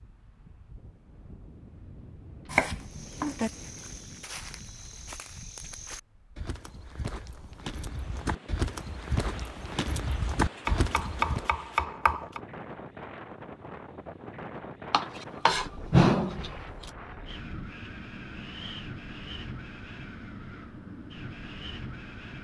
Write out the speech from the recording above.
(no speech)